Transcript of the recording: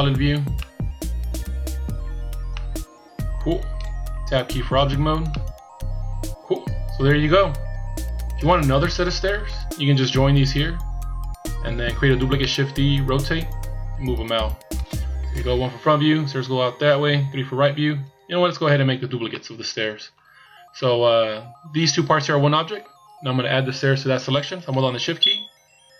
solid view. Cool. Tab key for object mode. Cool. So there you go. If you want another set of stairs, you can just join these here and then create a duplicate, Shift D, rotate, and move them out. So you go 1 for front view, stairs go out that way, 3 for right view. You know what, let's go ahead and make the duplicates of the stairs. So these two parts here are one object. Now I'm going to add the stairs to that selection. So I'm holding on the Shift key,